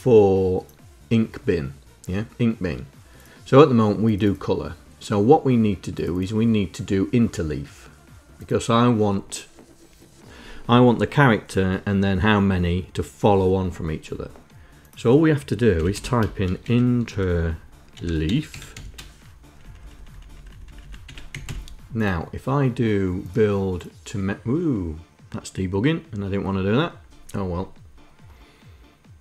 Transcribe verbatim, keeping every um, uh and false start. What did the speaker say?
for ink bin, yeah, ink bin. So at the moment we do colour. So what we need to do is we need to do interleaf, because I want I want the character and then how many to follow on from each other. So all we have to do is type in interleaf. Now if I do build to me ooh, that's debugging and I didn't want to do that. Oh well.